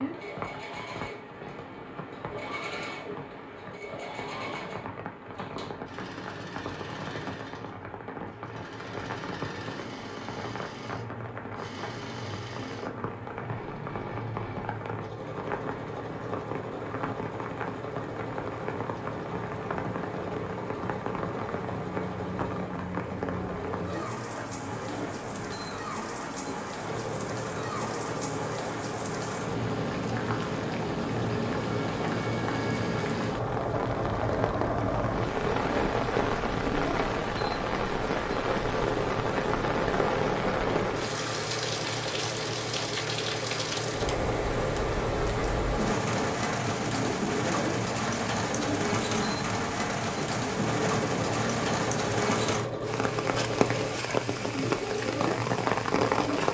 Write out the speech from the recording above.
(no speech)